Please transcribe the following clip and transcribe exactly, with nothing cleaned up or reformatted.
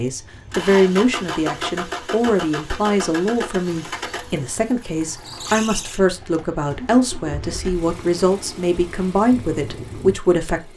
the very notion of the action already implies a law for me. In the second case, I must first look about elsewhere to see what results may be combined with it, which would affect